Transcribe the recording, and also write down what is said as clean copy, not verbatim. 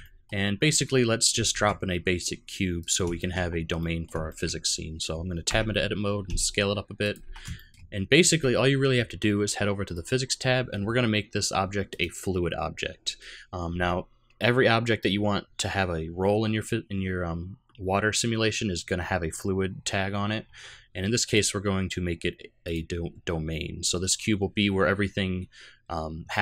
And basically, let's just drop in a basic cube so we can have a domain for our physics scene. So I'm going to tab into edit mode and scale it up a bit. And basically, all you really have to do is head over to the physics tab, and we're going to make this object a fluid object. Now, every object that you want to have a role in your water simulation is going to have a fluid tag on it. And in this case, we're going to make it a domain. So this cube will be where everything happens